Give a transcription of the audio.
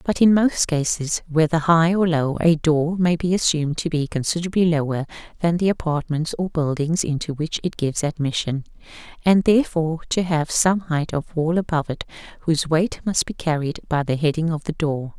but in most cases, whether high or low, a door may be assumed to be considerably lower than the apartments or buildings into which it gives admission, and therefore to have some height of wall above it, whose weight must be carried by the heading of the door.